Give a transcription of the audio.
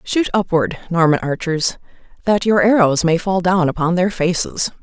Shoot upward, Norman archers, that your arrows may fall down upon their faces.